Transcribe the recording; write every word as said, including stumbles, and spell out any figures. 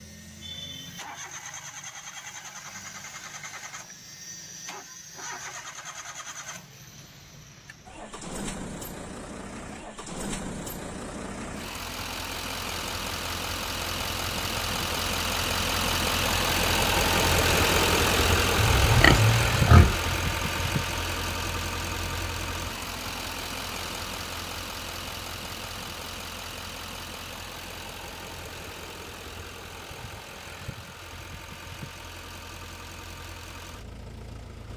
(no speech)